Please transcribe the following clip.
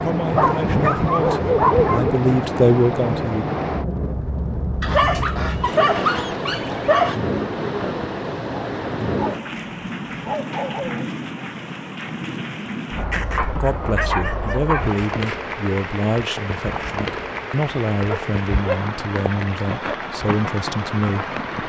From my information last night, I believed they were going to leave. God bless you. Never believe me, your obliged and affectionate. Not allow your friend in Rome to learn an event so interesting to me.